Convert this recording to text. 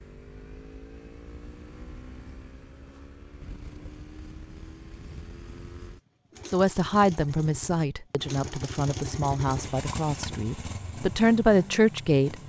so as to hide them from his sight, and up to the front of the small house by the cross street, but turned by the church gate,